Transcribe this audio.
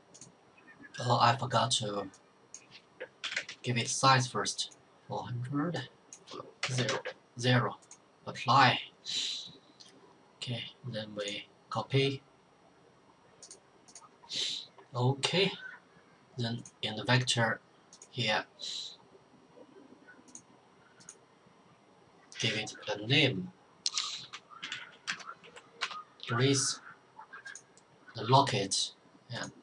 Oh, I forgot to give it size first. 400, 0, apply. Okay, then we copy. Okay, then in the vector here, give it a name. Release, lock it, and